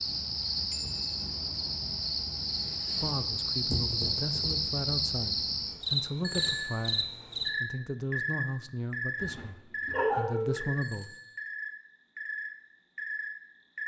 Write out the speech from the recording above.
Fog was creeping over the desolate flat outside, and to look at the fire and think that there was no house near but this one, and that this one above.